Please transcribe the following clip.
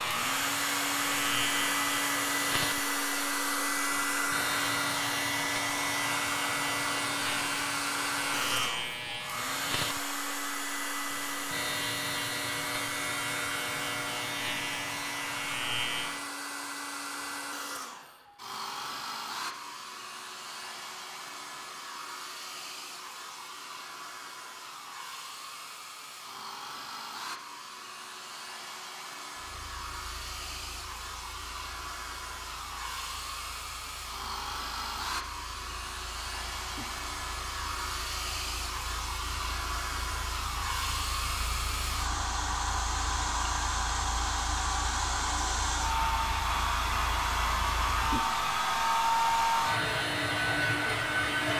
(no speech)